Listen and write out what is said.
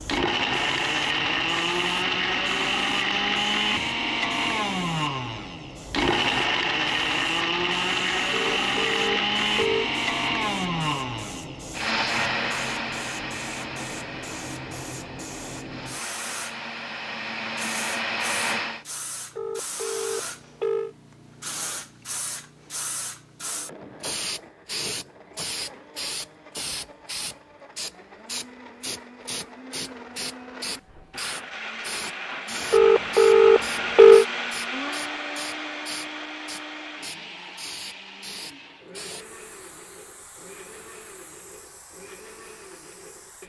(no speech)